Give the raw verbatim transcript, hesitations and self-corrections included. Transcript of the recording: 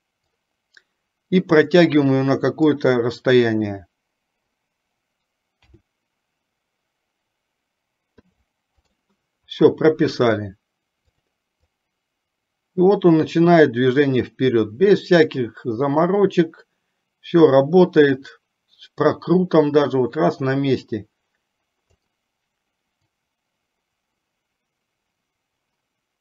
И протягиваем ее на какое-то расстояние. Все, прописали. И вот он начинает движение вперед. Без всяких заморочек. Все работает. С прокрутом даже. Вот раз на месте.